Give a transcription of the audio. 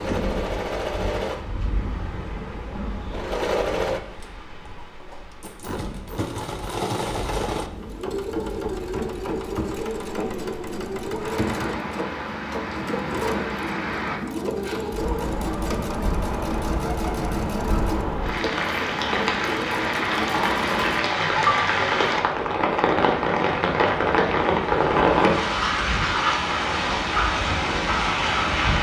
(no speech)